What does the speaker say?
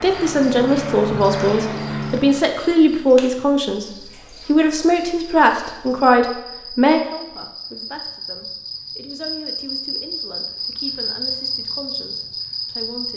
If this ungenerous thought of Osborne's had been set clearly before his conscience, he would have smote his breast, and cried, "Mea culpa," with the best of them. It was only that he was too indolent to keep an unassisted conscience, which I wanted.